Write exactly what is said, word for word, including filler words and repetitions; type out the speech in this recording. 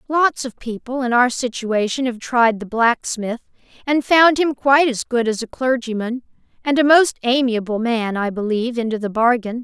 Lots of people in our situation have tried the blacksmith and found him quite as good as a clergyman, and a most amiable man, I believe, into the bargain.